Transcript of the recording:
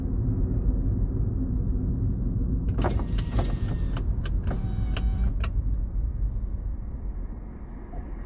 (no speech)